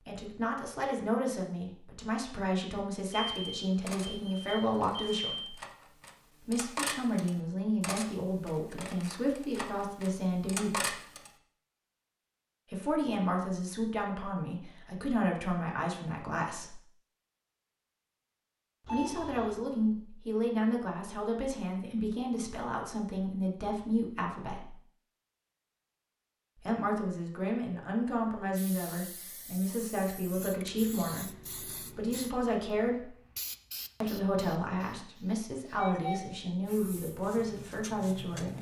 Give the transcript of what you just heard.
and took not the slightest notice of me, but to my surprise she told Mrs. Saxby that she intended taking a farewell walk to the shore. Mrs. Montgomery was leaning against the old boat, but came swiftly across to the sand to meet me. If 40 Aunt Marthas had swooped down upon me, I could not have torn my eyes from that glass. When he saw that I was looking, he laid down the glass, held up his hand, and began to spell out something in the deaf-mute alphabet. Aunt Martha was as grim and uncompromising as ever, and Mrs. Saxby looked like a chief mourner. But do you suppose I cared? After the hotel, I asked Mrs. Allardyce if she knew who the boarders at Fir Cottage were,